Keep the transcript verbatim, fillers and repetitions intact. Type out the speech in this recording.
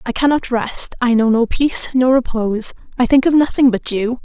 I cannot rest, I know no peace, no repose. I think of nothing but you.